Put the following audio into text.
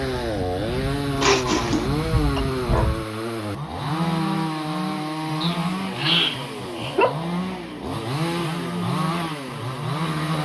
(no speech)